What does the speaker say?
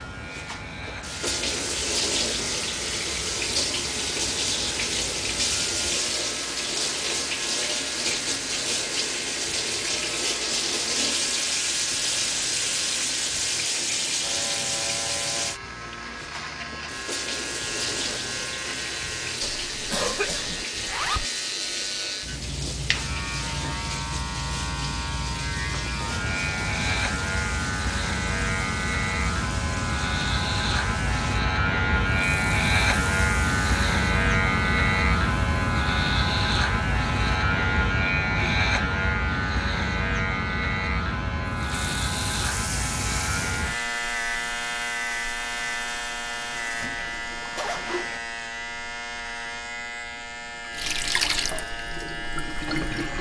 (no speech)